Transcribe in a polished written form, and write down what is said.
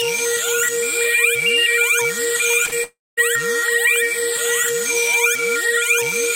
(no speech)